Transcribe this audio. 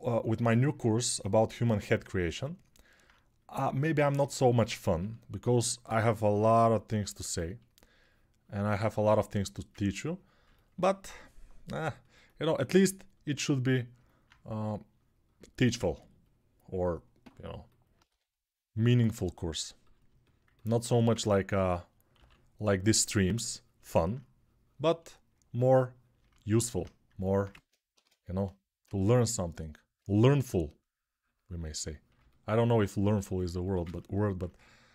with my new course about human head creation, maybe I'm not so much fun because I have a lot of things to say and I have a lot of things to teach you, but you know, at least it should be teachful or, you know, meaningful course. Not so much like these streams, fun, but more useful, more, you know, to learn something, learnful, we may say. I don't know if learnful is the word, but